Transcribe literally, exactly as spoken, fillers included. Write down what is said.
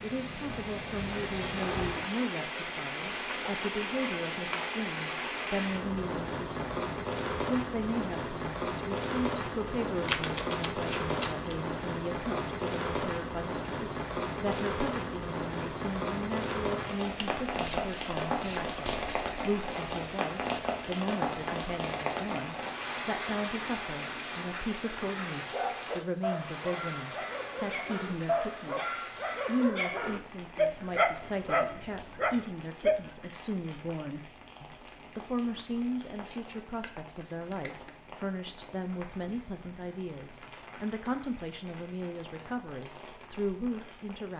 It is possible some readers may be no less surprised at the behavior of Missus Green than has immediately preceded, since they may have, perhaps, received so favourable an impression of that lady from the account given of her by Mr. Booth, that her present behaviour may seem unnatural and inconsistent with her former character. Booth and his wife, the moment their companion was gone, sat down to supper on a piece of cold meat, the remains of their dinner, cats eating their kittens. Numerous instances might be cited of cats eating their kittens as soon born. The former scenes and future prospects of their life furnished them with many pleasant ideas, and the contemplation of Amelia's recovery threw Booth into